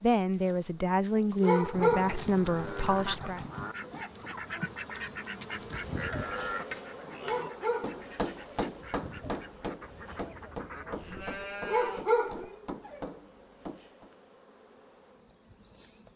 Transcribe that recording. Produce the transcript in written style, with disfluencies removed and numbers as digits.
Then there was a dazzling gleam from a vast number of polished brass.